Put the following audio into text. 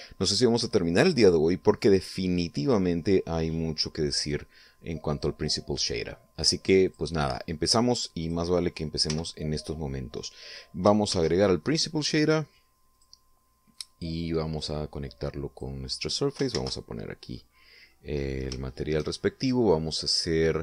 No sé si vamos a terminar el día de hoy porque definitivamente hay mucho que decir en cuanto al Principal Shader. Así que pues nada, empezamos y más vale que empecemos en estos momentos. Vamos a agregar al Principal Shader y vamos a conectarlo con nuestra Surface. Vamos a poner aquí el material respectivo. Vamos a hacer